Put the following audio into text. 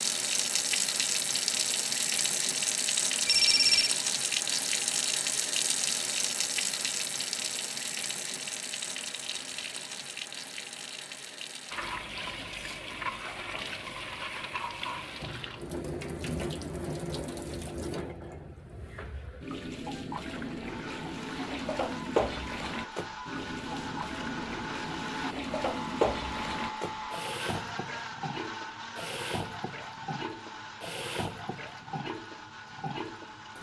(no speech)